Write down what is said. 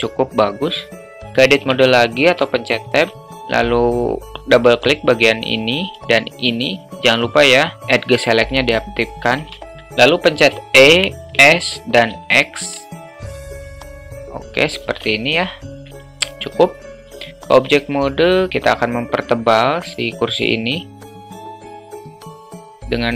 cukup bagus. Ke edit mode lagi atau pencet tab, lalu double klik bagian ini dan ini. Jangan lupa ya, add select-nya diaktifkan. Lalu pencet E, S, dan X. Oke, seperti ini ya. Cukup. Ke objek mode kita akan mempertebal si kursi ini dengan